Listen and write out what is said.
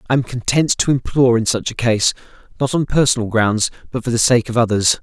I'm content to implore in such a case, not on personal grounds, but for the sake of others.